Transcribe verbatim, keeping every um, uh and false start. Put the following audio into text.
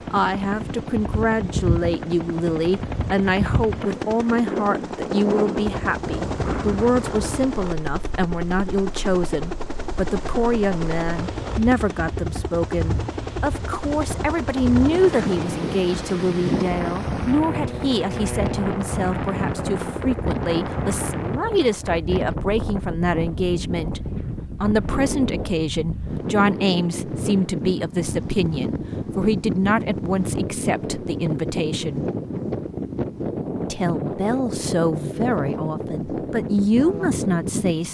I have to congratulate you, Lily, and I hope with all my heart that you will be happy. The words were simple enough and were not ill-chosen, but the poor young man never got them spoken. Of course, everybody knew that he was engaged to Lily Dale, nor had he, as he said to himself perhaps too frequently, the slightest idea of breaking from that engagement. On the present occasion, John Ames seemed to be of this opinion, for he did not at once accept the invitation. Tell Belle so very often, but you must not say